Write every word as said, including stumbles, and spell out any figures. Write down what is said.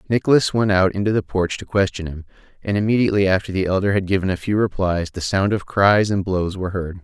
Nicholas went out into the porch to question him, and immediately after the elder had given a few replies, the sound of cries and blows were heard.